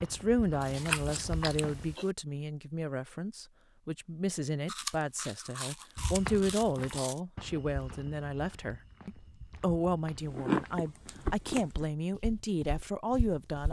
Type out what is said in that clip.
It's ruined I am unless somebody'll be good to me and give me a reference, which Mrs. Innitt, bad cess to her, won't do at all, she wailed, and then I left her. Oh, well, my dear woman, I can't blame you, indeed, after all you have done.